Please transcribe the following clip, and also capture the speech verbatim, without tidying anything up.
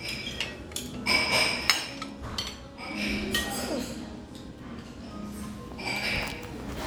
(no speech)